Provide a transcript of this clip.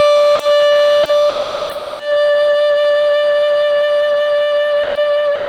(no speech)